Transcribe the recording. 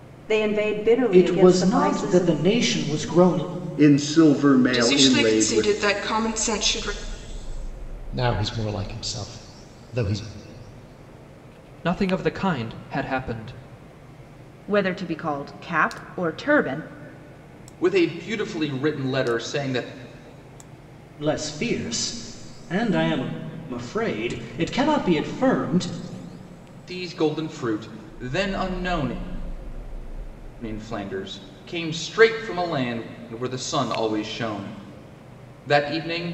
They inveighed bitterly against the vices. It was not that the nation was groaning. In silver mail inlaid conceded that common sense should... Now he's more like himself, though he's... Nothing of the kind had happened. Whether to be called cap or turban. With a beautifully written letter saying that... Less fierce, and I am afraid it cannot be affirmed. These golden fruit, then unknown in Flanders, came straight from a land where the sun always shone. That evening,